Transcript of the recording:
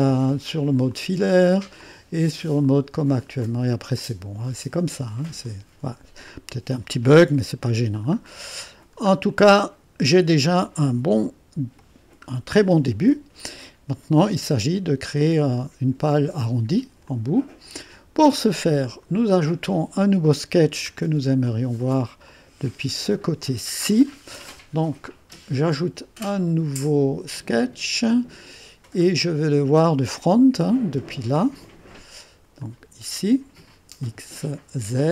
sur le mode filaire et sur le mode comme actuellement. Et après, c'est bon. Hein, c'est comme ça. Hein, c'est voilà. Peut-être un petit bug, mais c'est pas gênant. Hein. En tout cas, j'ai déjà un très bon début. Maintenant, il s'agit de créer une pale arrondie en bout. Pour ce faire, nous ajoutons un nouveau sketch que nous aimerions voir depuis ce côté-ci. Donc, j'ajoute un nouveau sketch et je vais le voir de front, hein, depuis là. Donc, ici, X, Z.